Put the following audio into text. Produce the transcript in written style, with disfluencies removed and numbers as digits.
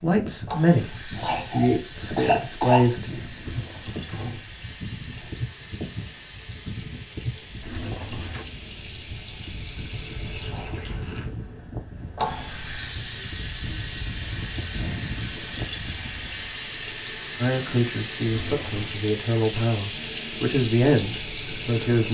Lights many. D8 sphere displayed. Higher creatures see the substance of the eternal power, which is the end, so too is